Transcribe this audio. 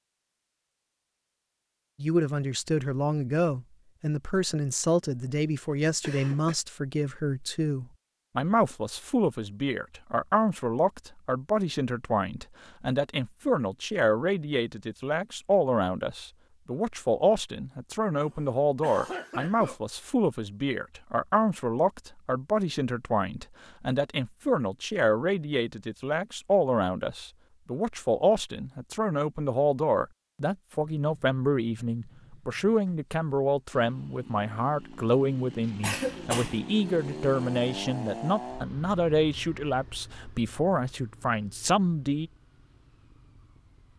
You would have understood her long ago, and the person insulted the day before yesterday must forgive her too. My mouth was full of his beard, our arms were locked, our bodies intertwined, and that infernal chair radiated its legs all around us. The watchful Austin had thrown open the hall door. My mouth was full of his beard, our arms were locked, our bodies intertwined, and that infernal chair radiated its legs all around us. The watchful Austin had thrown open the hall door. That foggy November evening, pursuing the Camberwell tram with my heart glowing within me, and with the eager determination that not another day should elapse before I should find some deed